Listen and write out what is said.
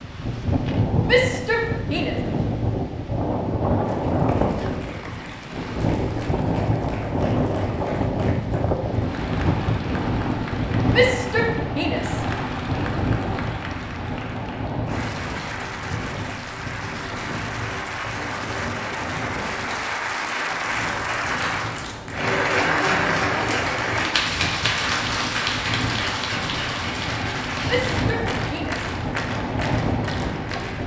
Mr. Penis. Mr. Penis. Mr. Penis.